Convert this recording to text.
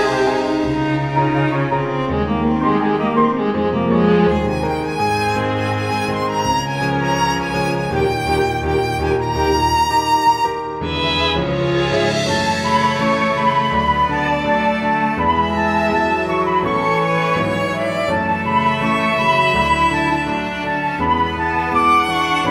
(no speech)